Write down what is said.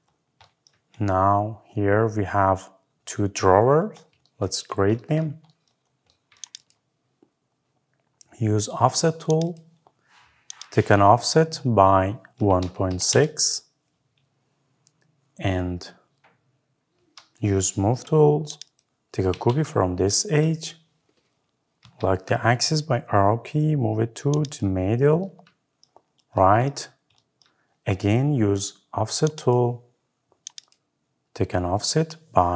Now here we have 2 drawers. Let's create them. Use offset tool. Take an offset by 1.6 and use move tools. Take a copy from this edge. Select the axis by arrow key, move it to the middle, right. Again, use offset tool. Take an offset by